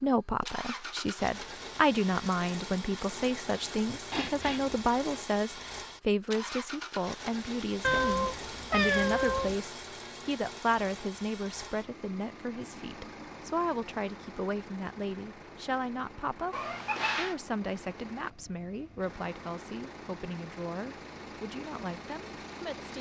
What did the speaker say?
"No, papa," she said, "I do not mind when people say such things, because I know the Bible says, 'Favor is deceitful, and beauty is vain,' and in another place, 'He that flattereth his neighbor spreadeth a net for his feet.' So I will try to keep away from that lady. Shall I not, papa?" "Here are some dissected maps, Mary," replied Elsie, opening a drawer. "Would you not like them?"